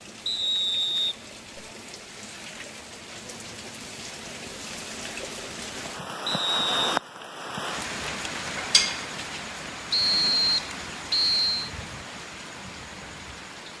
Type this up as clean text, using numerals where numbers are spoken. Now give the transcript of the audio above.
(no speech)